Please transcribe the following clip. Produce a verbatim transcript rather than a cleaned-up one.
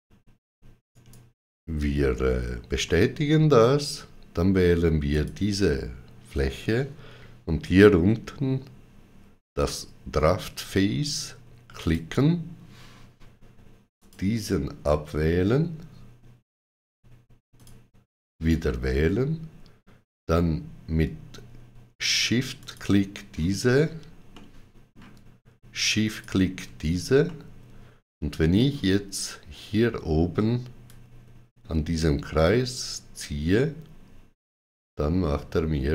Wir bestätigen das, dann wählen wir diese Fläche und hier unten das Draft Face klicken, diesen abwählen, wieder wählen, dann mit Shift-Klick diese, Shift-Klick diese und wenn ich jetzt hier oben an diesem Kreis ziehe, dann macht er mir